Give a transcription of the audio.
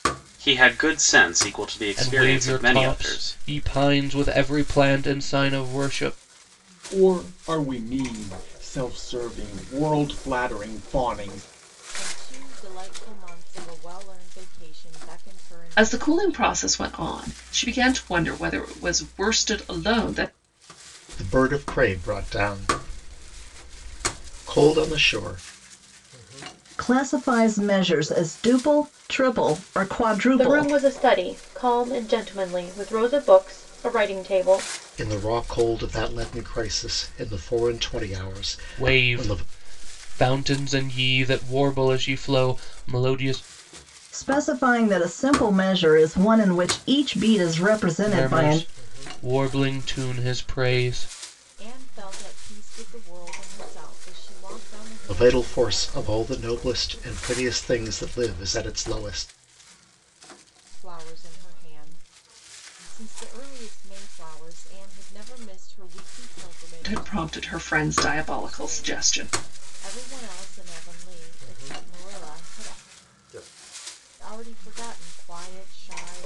He had good sense equal to the experience of many others. Ye pines with every plant and sign of worship. Or are we mean, self-serving, world-flattering, fawning? As the cooling process went on, she began to wonder whether it was worsted alone that the bird of prey brought down. Cold on the shore. Classifies measures as duple, triple, or quadruple. The room was a study, calm and gentlemanly, with rows of books, a writing table. In the raw cold of that Lenten crisis, in the 4:20 hours, wave, fountains and ye that warble as ye flow, melodious. Specifying that a simple measure is one in which each beat is represented by an warbling tune his praise. Anne felt at peace with the world and herself as she walked down the vital force of all the noblest and prettiest things that live is at its lowest. Flowers in her hand. Since the earliest Mayflowers, Anne had never missed her weekly pilgrimage. It had prompted her friend's diabolical suggestion. Everyone else in Avonlea, except Marilla, had already forgotten quiet, shy